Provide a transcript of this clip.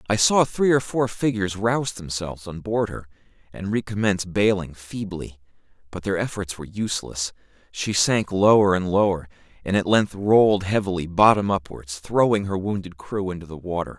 I saw 3 or 4 figures rouse themselves on board her and recommence bailing feebly, but their efforts were useless. She sank lower and lower, and at length rolled heavily bottom upwards, throwing her wounded crew into the water.